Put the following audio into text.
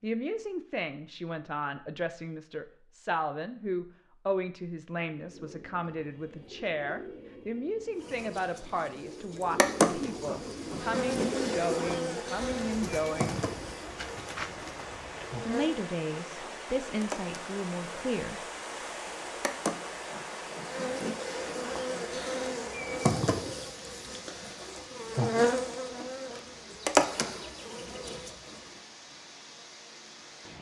The amusing thing, she went on, addressing Mr. Salvin, who, owing to his lameness, was accommodated with a chair. The amusing thing about a party is to watch the people coming and going. In later days, this insight grew more clear.